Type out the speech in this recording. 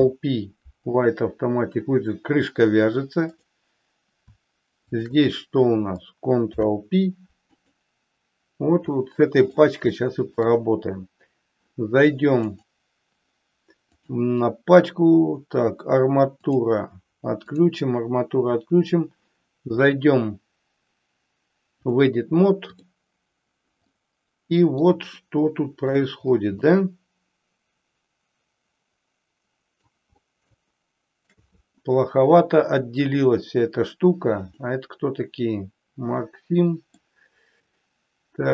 LP White Automatic Widget, крышка вяжется. Здесь что у нас? Ctrl-P. Вот с этой пачкой сейчас и поработаем. Зайдем на пачку. Так, арматура отключим. Арматуру отключим. Зайдем в Edit Mode. И вот что тут происходит, да? Плоховато отделилась вся эта штука. А это кто такие? Максим.